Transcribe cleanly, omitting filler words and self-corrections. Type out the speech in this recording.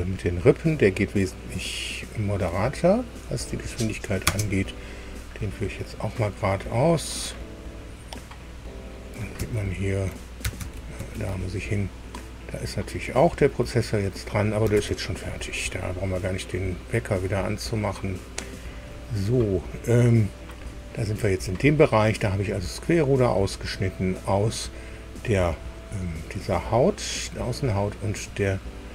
Den Rippen, der geht wesentlich moderater, was die Geschwindigkeit angeht. Den führe ich jetzt auch mal geradeaus. Dann sieht man hier, da muss ich hin. Da ist natürlich auch der Prozessor jetzt dran, aber der ist jetzt schon fertig. Da brauchen wir gar nicht den Wecker wieder anzumachen. So, da sind wir jetzt in dem Bereich. Da habe ich also das Querruder ausgeschnitten aus dieser Haut, der Außenhaut und der